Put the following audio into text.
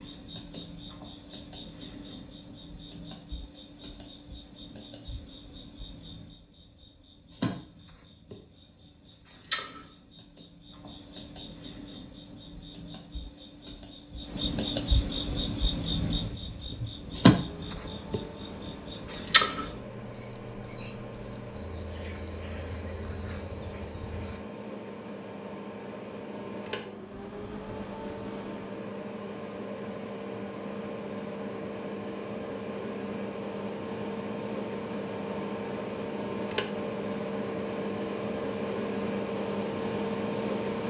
(no speech)